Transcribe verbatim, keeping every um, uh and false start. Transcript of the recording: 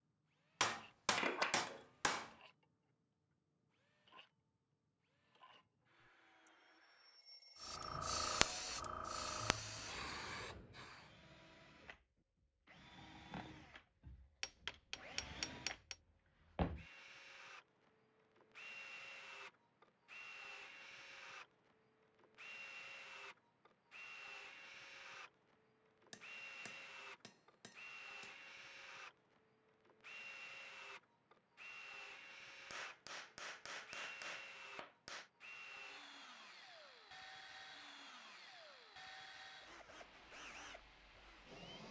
(no speech)